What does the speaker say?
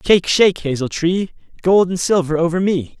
Cake shake, hazel tree, gold and silver over me.